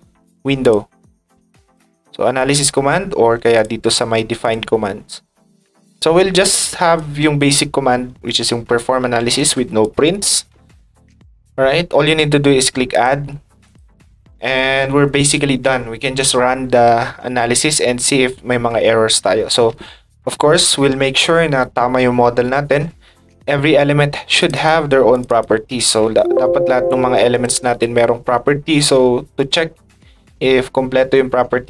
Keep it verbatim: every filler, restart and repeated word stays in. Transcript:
window. So, analysis command or kaya dito sa my defined commands. So, we'll just have yung basic command which is yung perform analysis with no prints. Alright, all you need to do is click add. And we're basically done. We can just run the analysis and see if may mga errors tayo. So, of course, we'll make sure na tama yung model natin. Every element should have their own properties. So, da dapat lahat ng mga elements natin merong property. So, to check if kompleto yung property